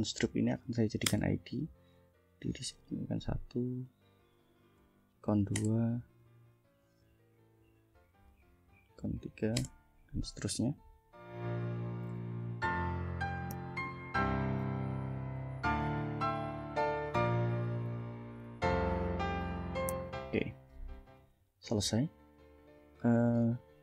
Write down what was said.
Strip ini akan saya jadikan ID. Disebutkan 1, account 2, account 3, dan seterusnya. Oke, selesai.